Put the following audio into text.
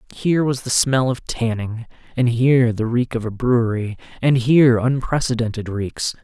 Here was the smell of tanning, and here the reek of a brewery, and here unprecedented reeks,